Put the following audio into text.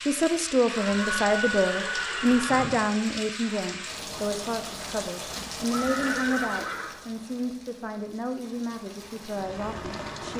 He set a stool for him beside the door, and he sat down and ate and drank, though his heart was troubled, and the maiden hung about, and seemed to find it no easy matter to keep her eyes off him. She